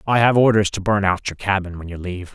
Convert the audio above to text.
I have orders to burn out your cabin when you leave.